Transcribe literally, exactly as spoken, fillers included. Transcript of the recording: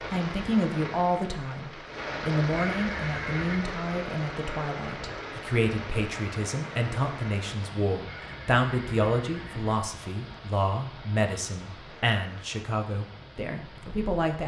I am thinking of you all the time, in the morning and at the noontide and at the twilight. He created patriotism and taught the nation's war, founded theology, philosophy, law, medicine, and Chicago. There, for people like that.